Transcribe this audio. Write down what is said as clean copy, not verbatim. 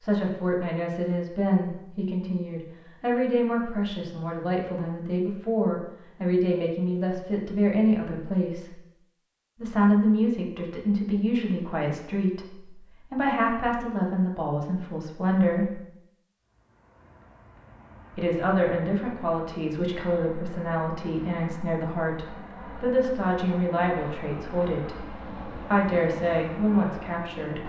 "Such a fortnight as it has been!" he continued. "Every day more precious and more delightful than the day before, every day making me less fit to bear any other place." The sound of the music drifted into the usually quiet street, and by 11:30 the ball was in full splendor. It is other and different qualities which color the personality and ensnare the heart, but the stodgy and reliable traits hold it. I dare say, when once captured,